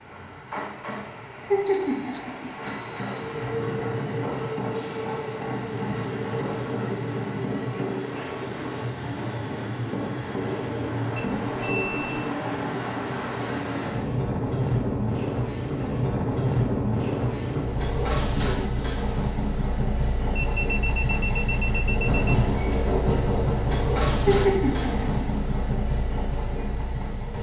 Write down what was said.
(no speech)